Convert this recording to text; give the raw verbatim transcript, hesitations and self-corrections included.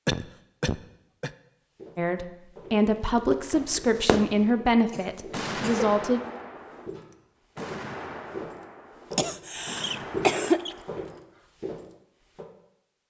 and a public subscription in her benefit resulted